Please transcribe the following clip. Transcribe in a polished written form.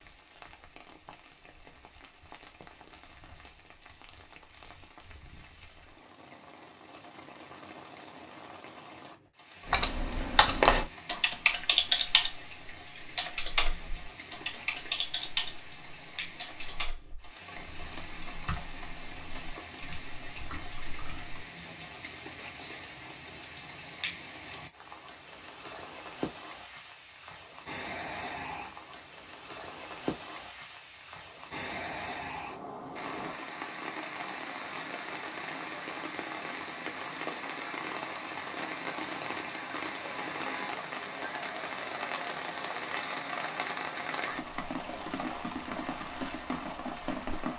(no speech)